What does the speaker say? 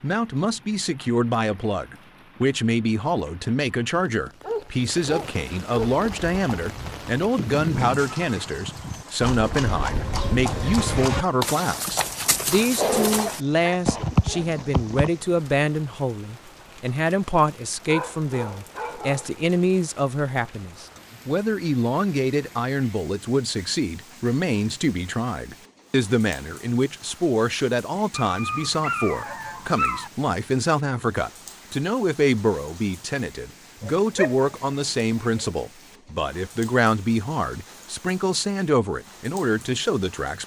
Mount must be secured by a plug, which may be hollowed to make a charger. Pieces of cane of large diameter and old gunpowder canisters sewn up in hide make useful powder flasks. These two last she had been ready to abandon wholly, and had in part escaped from them as the enemies of her happiness. Whether elongated iron bullets would succeed remains to be tried. Is the manner in which spoor should at all times be sought for. Cummings, Life in South Africa. To know if a burrow be tenanted, go to work on the same principle. But if the ground be hard, sprinkle sand over it in order to show the tracks